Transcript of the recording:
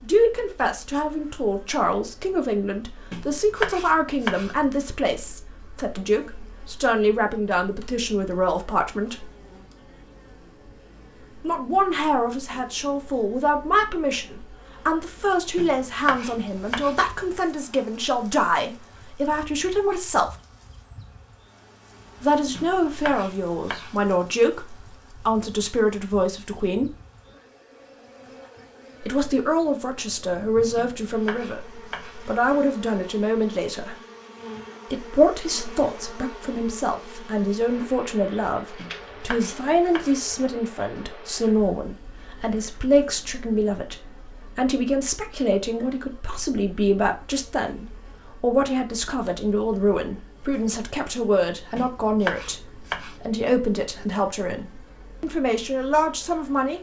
Do you confess to having told Charles, King of England, the secrets of our kingdom and this place?" said the Duke, sternly rapping down the petition with a roll of parchment. "Not one hair of his head shall fall without my permission, and the first who lays hands on him until that consent is given shall die, if I have to shoot him myself." "That is no affair of yours, my Lord Duke," answered the spirited voice of the Queen. "It was the Earl of Rochester who reserved you from the river, but I would have done it a moment later. It brought his thoughts back from himself and his own fortunate love to his violently smitten friend, Sir Norman, and his plague-stricken beloved, and he began speculating what he could possibly be about just then, or what he had discovered in the old ruin. Prudence had kept her word and not gone near it, and he opened it and helped her in. Information, a large sum of money,